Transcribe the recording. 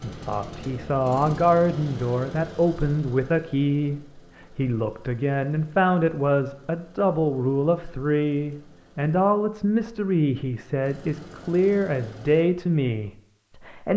He thought he saw a garden door that opened with a key. He looked again and found it was a double rule of 3, and all its mystery, he said, is clear as day to me.